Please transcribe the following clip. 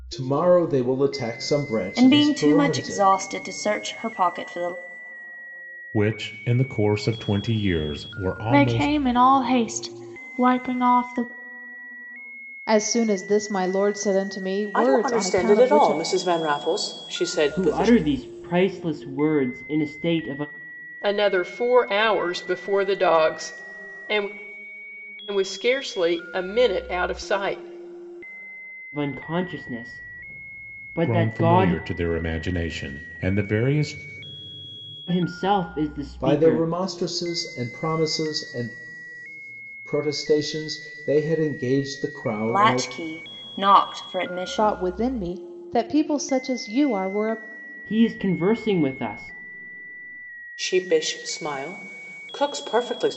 Tomorrow they will attack some branch and being too much exhausted to search her pocket for the which, in the course of 20 years, were almost... They came in all haste, wiping off the... As soon as this my lord said unto me, words I don't understand it at all, Mrs. Van Raffles, she said. Who uttered these priceless words in a state of... Another 4 hours before the dogs, and was scarcely a minute out of sight. Unconsciousness, but that God... familiar to their imagination, and the various... himself is the speaker. By their remonstrances and promises and protestations, they had engaged the crowd. Latchkey knocked for admission. Thought within me that people such as you are were... He is conversing with us. Sheepish smile. Cook's perfectly